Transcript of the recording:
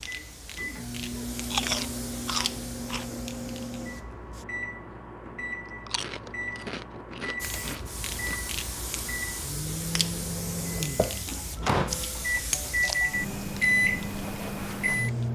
(no speech)